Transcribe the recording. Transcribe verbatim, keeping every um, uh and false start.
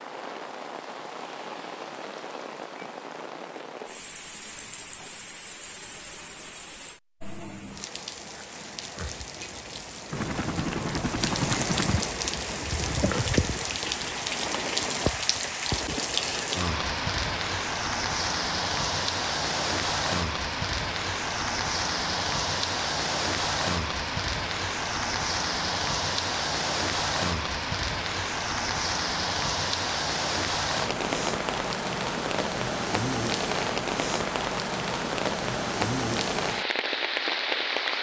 (no speech)